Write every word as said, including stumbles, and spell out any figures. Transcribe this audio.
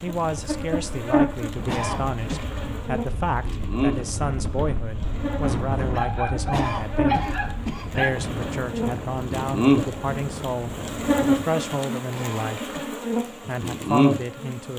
He was scarcely likely to be astonished at the fact that his son's boyhood was rather like what his own had been. Prayers of the church had gone down to the departing soul to the threshold of a new life, and had followed it into